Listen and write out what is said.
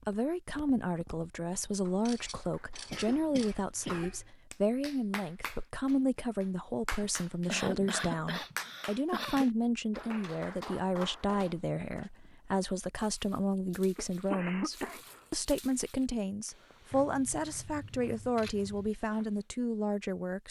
A very common article of dress was a large cloak, generally without sleeves, varying in length but commonly covering the whole person from the shoulders down. I do not find mentioned anywhere that the Irish dyed their hair, as was the custom among the Greeks and Romans. The statements it contains. Full unsatisfactory authorities will be found in the two larger works,